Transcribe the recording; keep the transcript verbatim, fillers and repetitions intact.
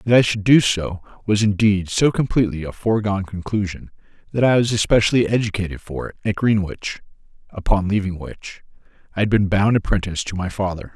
That I should do so was indeed so completely a foregone conclusion that I was especially educated for it at Greenwich, upon leaving which I had been bound apprentice to my father.